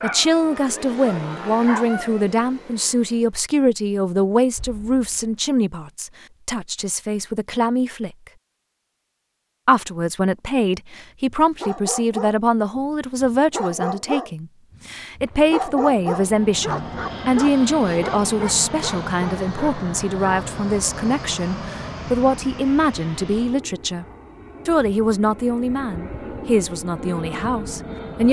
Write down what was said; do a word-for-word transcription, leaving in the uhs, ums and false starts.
A chill gust of wind, wandering through the damp and sooty obscurity over the waste of roofs and chimney pots, touched his face with a clammy flick. Afterwards, when it paid, he promptly perceived that upon the whole it was a virtuous undertaking. It paved the way of his ambition, and he enjoyed also the special kind of importance he derived from this connection with what he imagined to be literature. Surely he was not the only man, his was not the only house, and yet